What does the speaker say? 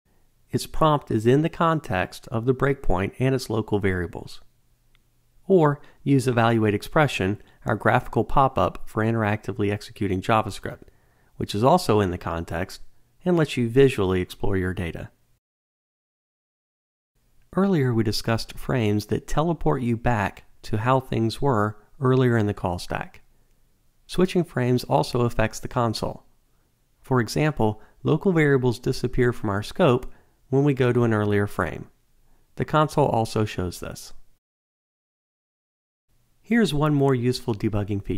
its prompt is in the context of the breakpoint and its local variables. Or use Evaluate Expression, our graphical pop-up for interactively executing JavaScript, which is also in the context and lets you visually explore your data. Earlier we discussed frames that teleport you back to how things were earlier in the call stack. Switching frames also affects the console. For example, local variables disappear from our scope when we go to an earlier frame. The console also shows this. Here's one more useful debugging feature.